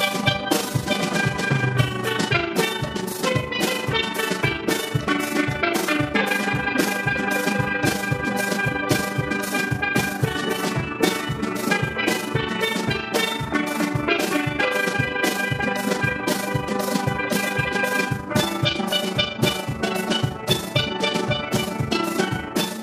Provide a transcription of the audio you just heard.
(no speech)